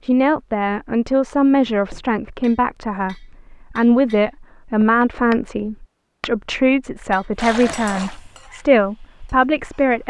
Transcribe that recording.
She knelt there until some measure of strength came back to her, and with it a mad fancy, which obtrudes itself at every turn. Still, public spirit